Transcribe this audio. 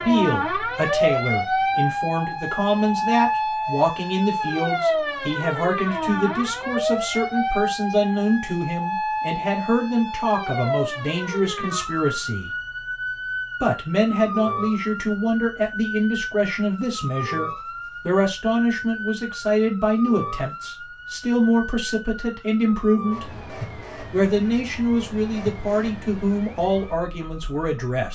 Beale, a tailor, informed the commons that, walking in the fields, he had hearkened to the discourse of certain persons unknown to him, and had heard them talk of a most dangerous conspiracy. But men had not leisure to wonder at the indiscretion of this measure; their astonishment was excited by new attempts, still more precipitate and imprudent, where the nation was really the party to whom all arguments were addressed.